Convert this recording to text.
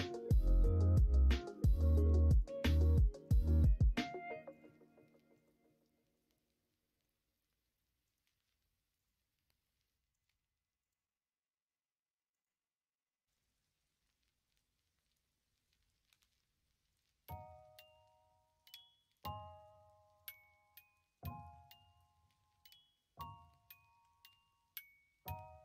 (no speech)